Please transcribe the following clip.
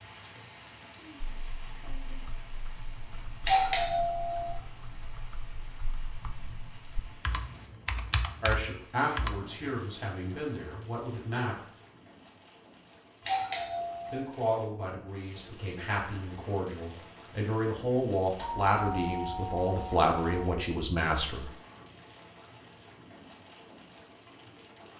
Or actually, afterwards, heroes having been there, what would it matter? Then Quaddle, by degrees, became happy and cordial, and during the whole walk flattered Eames with all the flattery of which he was master.